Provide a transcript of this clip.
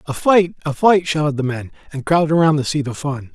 A fight, shouted the men, and crowded around to see the fun.